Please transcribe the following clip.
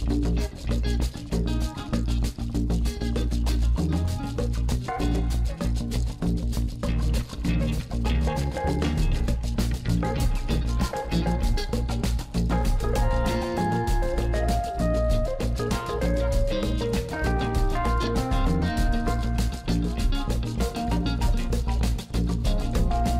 (no speech)